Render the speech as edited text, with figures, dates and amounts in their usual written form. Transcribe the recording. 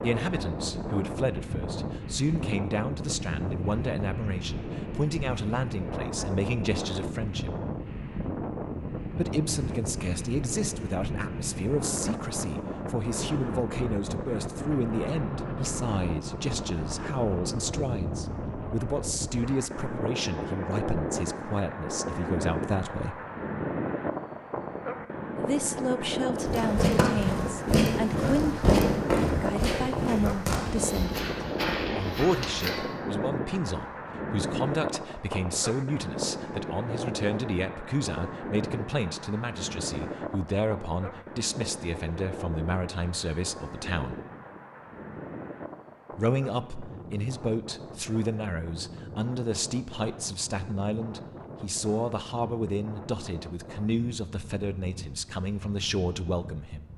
The inhabitants, who had fled at first, soon came down to the strand in wonder and admiration, pointing out a landing place and making gestures of friendship. But Ibsen can scarcely exist without an atmosphere of secrecy for his human volcanoes to burst through in the end. He sighs, gestures, howls, and strides. With what studious preparation he ripens his quietness if he goes out that way. This slope shelved down to the Thames, and Gwynplaine, guided by Homer, descended. On board his ship was one Pinzon, whose conduct became so mutinous that on his return to Dieppe, Cousin made complaint to the magistracy, who thereupon dismissed the offender from the maritime service of the town. Rowing up in his boat through the Narrows, under the steep heights of Staten Island, he saw the harbour within dotted with canoes of the feathered natives coming from the shore to welcome him.